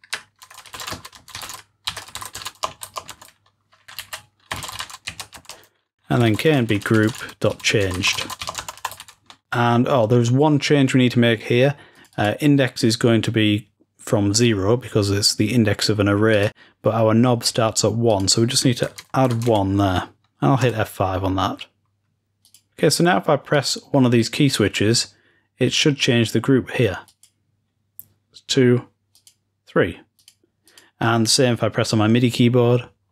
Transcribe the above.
And then knb group.changed. And there's one change we need to make here. Index is going to be from 0 because it's the index of an array, but our knob starts at 1, so we just need to add 1 there. And I'll hit F5 on that. Okay, so now if I press one of these key switches, it should change the group here. 2, 3. And the same if I press on my MIDI keyboard.